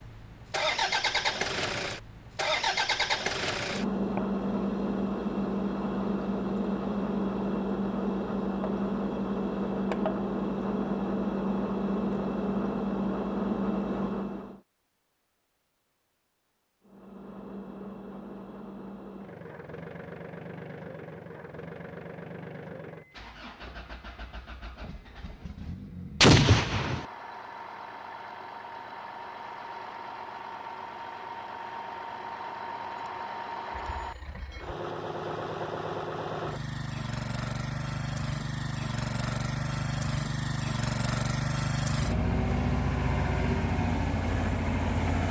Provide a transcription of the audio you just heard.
(no speech)